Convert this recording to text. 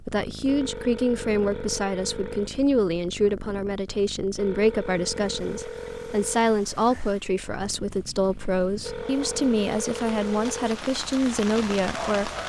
But that huge, creaking framework beside us would continually intrude upon our meditations and break up our discussions, and silence all poetry for us with its dull prose. It seems to me as if I had once had a Christian Zenobia or